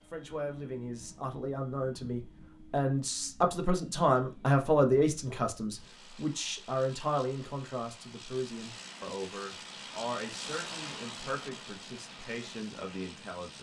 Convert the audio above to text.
French way of living is utterly unknown to me, and up to the present time I have followed the Eastern customs, which are entirely in contrast to the Parisian. Moreover, are a certain imperfect participation of the intelligence.